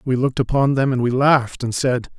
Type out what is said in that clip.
We looked upon them and we laughed and said,